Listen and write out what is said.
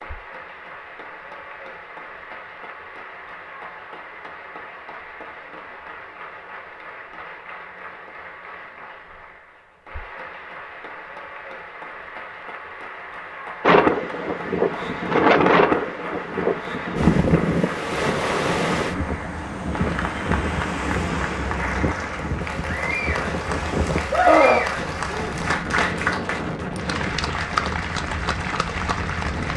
(no speech)